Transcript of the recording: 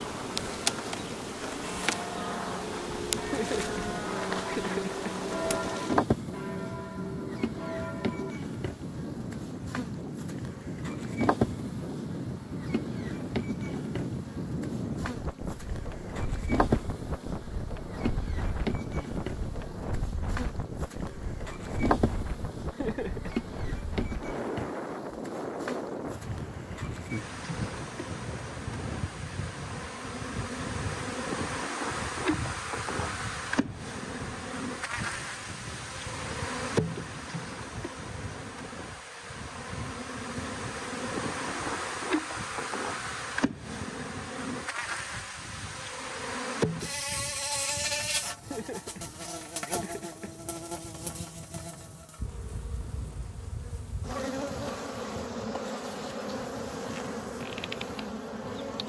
(no speech)